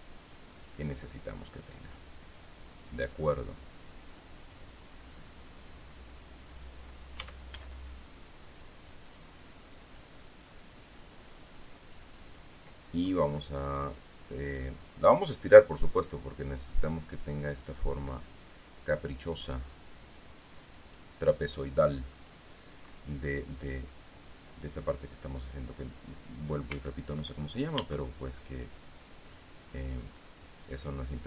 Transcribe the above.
que necesitamos que tenga. De acuerdo. Y vamos a la vamos a estirar, por supuesto, porque necesitamos que tenga esta forma caprichosa, trapezoidal de esta parte que estamos haciendo, que vuelvo y repito, no sé cómo se llama, pero pues que eso no es importante.